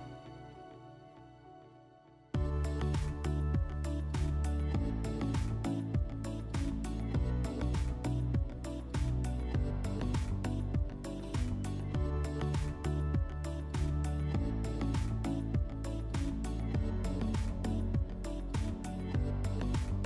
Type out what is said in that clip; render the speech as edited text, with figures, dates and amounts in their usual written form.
(no speech)